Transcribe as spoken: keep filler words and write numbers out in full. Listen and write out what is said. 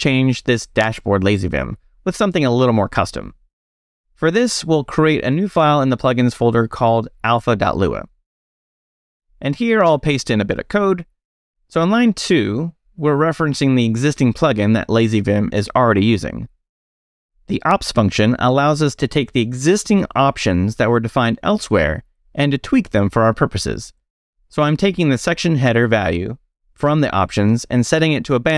change this dashboard LazyVim with something a little more custom. For this, we'll create a new file in the plugins folder called alpha dot lua. And here I'll paste in a bit of code. So on line two, we're referencing the existing plugin that LazyVim is already using. The ops function allows us to take the existing options that were defined elsewhere and to tweak them for our purposes. So I'm taking the section header value from the options and setting it to a